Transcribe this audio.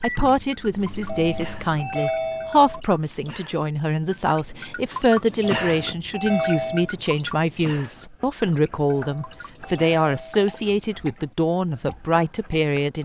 I parted with Mrs. Davis kindly, half promising to join her in the south if further deliberation should induce me to change my views. I often recall them, for they are associated with the dawn of a brighter period in